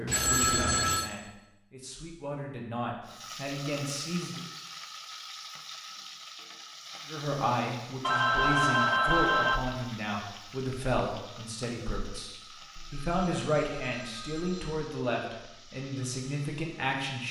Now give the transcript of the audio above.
which we understand. It's Sweetwater did not, and again seized her eye, which was blazing full upon him now, with a fell and steady purpose. He found his right hand stealing toward the left, and the significant action